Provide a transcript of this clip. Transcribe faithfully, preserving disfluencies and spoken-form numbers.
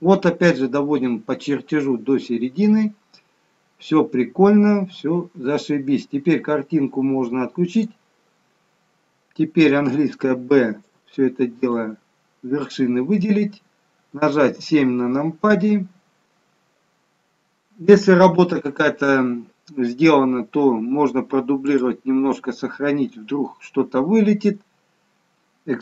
Вот опять же доводим по чертежу до середины. Все прикольно, все зашибись. Теперь картинку можно отключить. Теперь английское B, все это дело вершины выделить. Нажать семь на нампаде. Если работа какая-то сделана, то можно продублировать немножко, сохранить, вдруг что-то вылетит.